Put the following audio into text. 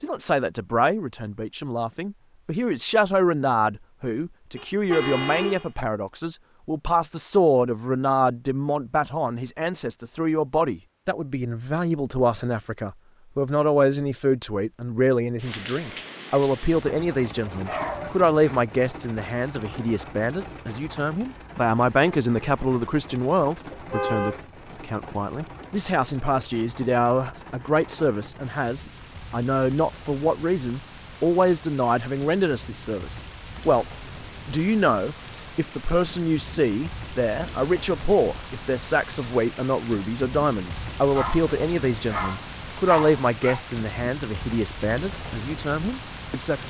"Do not say that, Debray," returned Beauchamp, laughing, "for here is Chateau Renard, who, to cure you of your mania for paradoxes, will pass the sword of Renard de Montbaton, his ancestor, through your body." "That would be invaluable to us in Africa, who have not always any food to eat and rarely anything to drink. I will appeal to any of these gentlemen. Could I leave my guests in the hands of a hideous bandit, as you term him?" "They are my bankers in the capital of the Christian world," returned the Count quietly. "This house in past years did a great service, and has, I know not for what reason, always denied having rendered us this service. Well, do you know if the person you see there are rich or poor, if their sacks of wheat are not rubies or diamonds? I will appeal to any of these gentlemen. Could I leave my guests in the hands of a hideous bandit, as you term him?" "Exact